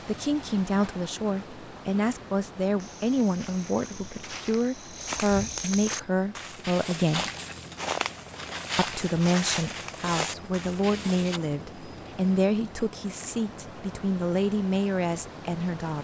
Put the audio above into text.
The king came down to the shore and asked was there anyone on board who could cure her and make her well again. Up to the mansion house where the Lord Mayor lived, and there he took his seat between the Lady Mayoress and her daughter.